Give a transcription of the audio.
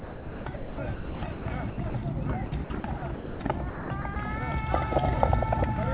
(no speech)